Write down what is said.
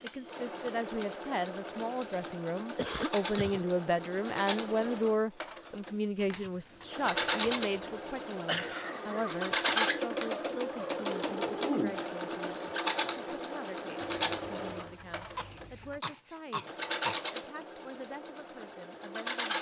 It consisted, as we have said, of a small dressing room opening into a bedroom, and when the door of communication was shut, the inmates were quite alone. However, the struggle still continued, and it was dreadful to witness. "I have another case," continued the count, "that wears a scythe. Attacked by the death of a person, avenging